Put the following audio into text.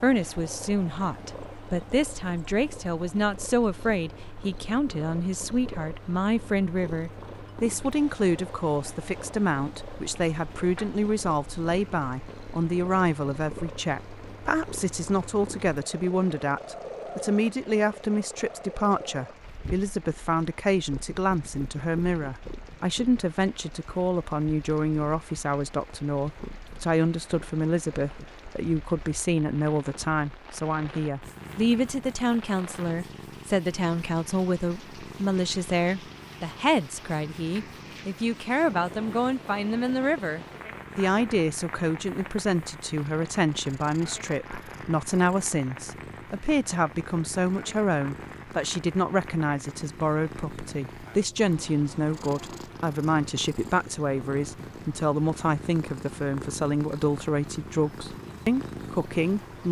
furnace was soon hot. But this time Drakestail was not so afraid. He counted on his sweetheart, my friend River. This would include, of course, the fixed amount which they had prudently resolved to lay by on the arrival of every cheque. Perhaps it is not altogether to be wondered at that immediately after Miss Tripp's departure, Elizabeth found occasion to glance into her mirror. "I shouldn't have ventured to call upon you during your office hours, Dr. North, but I understood from Elizabeth that you could be seen at no other time, so I'm here." "Leave it to the town councillor," said the town council with a malicious air. "The heads," cried he. "If you care about them, go and find them in the river." The idea so cogently presented to her attention by Miss Tripp, not an hour since, appeared to have become so much her own that she did not recognise it as borrowed property. "This gentian's no good. I've a mind to ship it back to Avery's and tell them what I think of the firm for selling adulterated drugs. Cooking,